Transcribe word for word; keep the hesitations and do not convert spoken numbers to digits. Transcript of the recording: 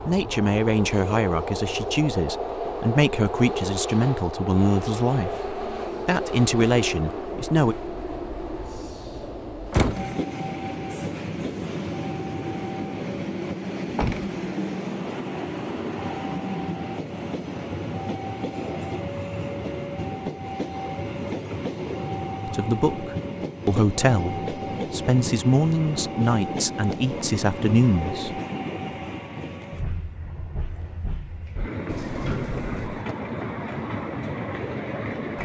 Nature may arrange her hierarchies as she chooses, and make her creatures instrumental to one another's life. That interrelation is no of the book or hotel spends his mornings, nights, and eats his afternoons.